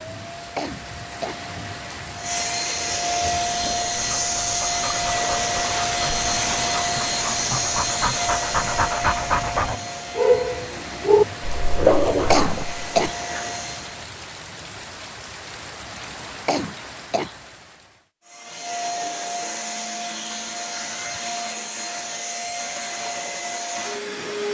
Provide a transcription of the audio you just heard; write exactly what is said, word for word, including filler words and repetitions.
(no speech)